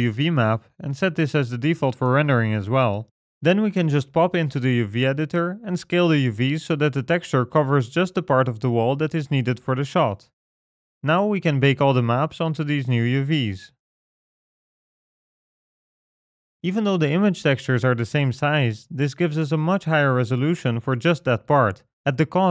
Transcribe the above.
UV map and set this as the default for rendering as well. Then we can just pop into the UV editor and scale the UVs so that the texture covers just the part of the wall that is needed for the shot. Now we can bake all the maps onto these new UVs. Even though the image textures are the same size, this gives us a much higher resolution for just that part, at the cost